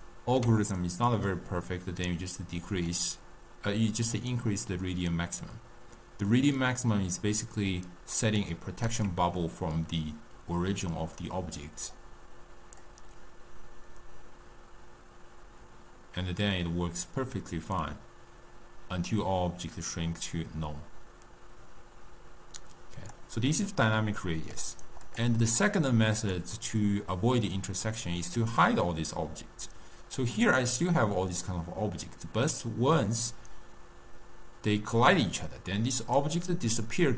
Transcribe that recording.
algorithm is not a very perfect, then you just increase the radian maximum. The radian maximum is basically setting a protection bubble from the origin of the object, and then it works perfectly fine until all objects shrink to null. Okay, so this is dynamic radius. And the second method to avoid the intersection is to hide all these objects. So here I still have all these kind of objects, but once they collide each other, then this object disappears